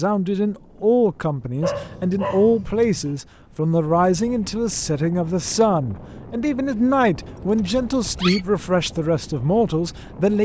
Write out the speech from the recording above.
resounded in all companies and in all places, from the rising until the setting of the sun; and even at night, when gentle sleep refreshed the rest of mortals, the